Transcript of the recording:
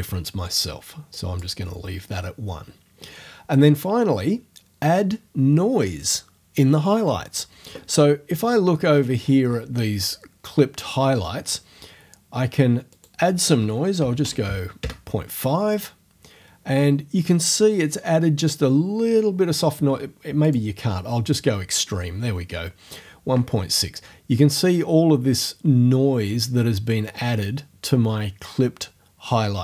difference myself. So I'm just going to leave that at 1. And then finally, add noise in the highlights. So if I look over here at these clipped highlights, I can add some noise. I'll just go 0.5. And you can see it's added just a little bit of soft noise. Maybe you can't. I'll just go extreme. There we go. 1.6. You can see all of this noise that has been added to my clipped highlight.